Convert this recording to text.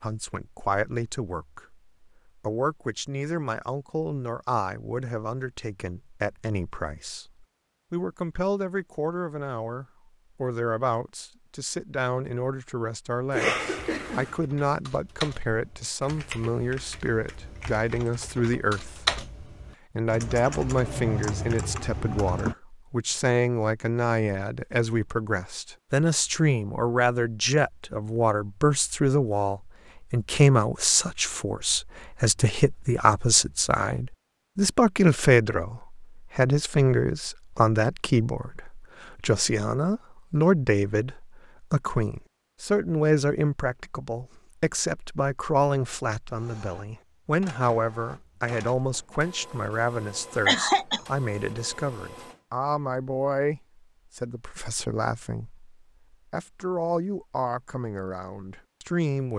Hans went quietly to work, a work which neither my uncle nor I would have undertaken at any price. We were compelled every quarter of an hour, or thereabouts, to sit down in order to rest our legs. I could not but compare it to some familiar spirit guiding us through the earth, and I dabbled my fingers in its tepid water, which sang like a naiad as we progressed. Then a stream, or rather jet, of water burst through the wall and came out with such force as to hit the opposite side. This Barkilphedro had his fingers on that keyboard. Josiana, Lord David, a queen. Certain ways are impracticable, except by crawling flat on the belly. When, however, I had almost quenched my ravenous thirst, I made a discovery. "Ah, my boy," said the professor, laughing. "After all, you are coming around." The stream